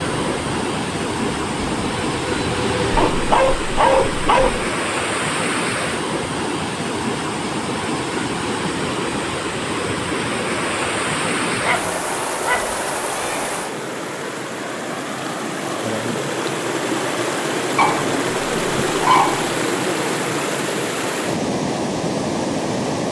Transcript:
(no speech)